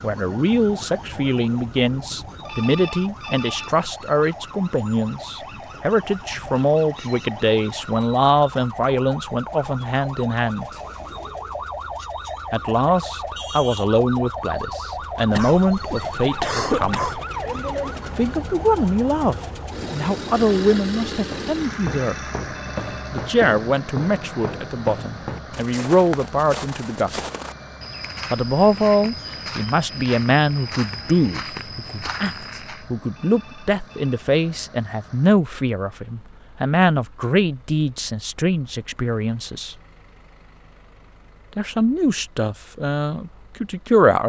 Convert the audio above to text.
Where the real sex feeling begins, timidity and distrust are its companions. Heritage from old wicked days when love and violence went often hand in hand. At last, I was alone with Gladys, and the moment of fate had come. Think of the woman you love, and how other women must have envied her. The chair went to matchwood at the bottom, and we rolled apart into the gutter. But above all, he must be a man who could do, who could act, who could look death in the face and have no fear of him. A man of great deeds and strange experiences. There's some new stuff. Kutikura